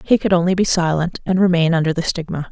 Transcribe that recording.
he could only be silent and remain under the stigma.